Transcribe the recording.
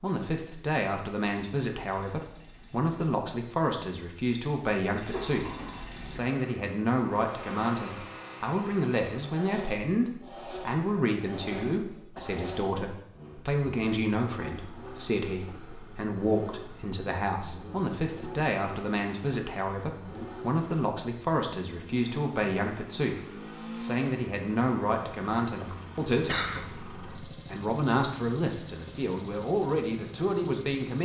On the 5th day after the man's visit, however, one of the Locksley foresters refused to obey young Fitzooth, saying that he had no right to command him. "I will bring the letters when they are penned, and will read them to you," said his daughter. "Play all the games you know, friend," said he, and walked into the house. On the 5th day after the man's visit, however, one of the Locksley foresters refused to obey young Fitzooth, saying that he had no right to command him. Halted, and Robin asked for a lift to the field where already the tourney was being commenced.